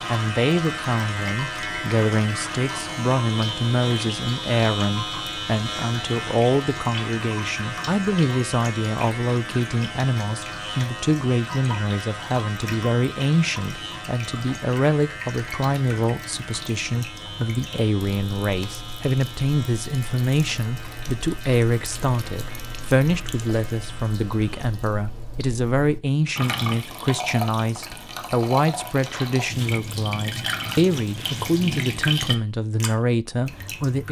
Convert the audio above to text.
And they become them, gathering sticks brought him unto Moses and Aaron, and unto all the congregation. I believe this idea of locating animals in the two great luminaries of heaven to be very ancient, and to be a relic of the primeval superstition of the Aryan race. Having obtained this information, the two Eireks started, furnished with letters from the Greek emperor. It is a very ancient myth Christianized, a widespread tradition localized. They read, according to the temperament of the narrator or the